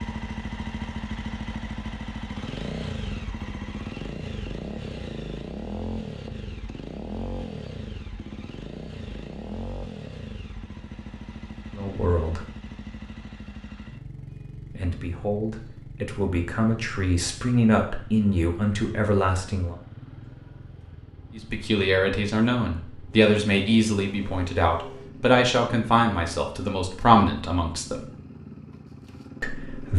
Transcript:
World. And behold, it will become a tree springing up in you unto everlasting life. These peculiarities are known. The others may easily be pointed out, but I shall confine myself to the most prominent amongst them.